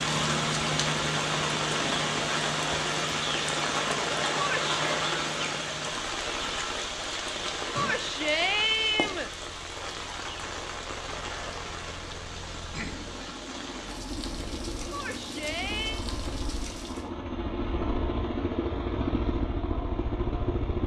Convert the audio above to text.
(no speech)